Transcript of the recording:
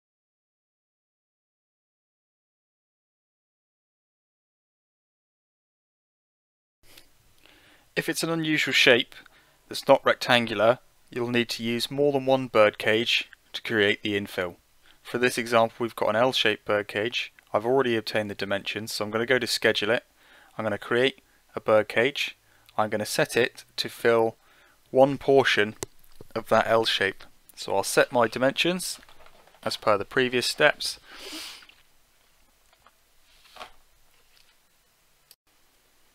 If it's an unusual shape that's not rectangular, you'll need to use more than one bird cage to create the infill. For this example, we've got an L-shaped bird cage. I've already obtained the dimensions, so I'm going to go to schedule it. I'm going to create a bird cage. I'm going to set it to fill one portion of that L shape. So I'll set my dimensions as per the previous steps.